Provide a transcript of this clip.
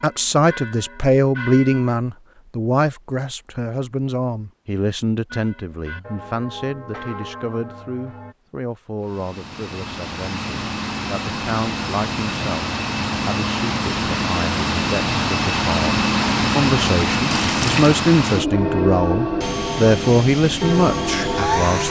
At sight of this pale, bleeding man, the wife grasped her husband's arm. He listened attentively and fancied that he discovered through 3 or 4 rather frivolous adventures that the Count, like himself, had a secret behind in the depths of his heart. Conversation was most interesting to Raoul, therefore he listened much, whilst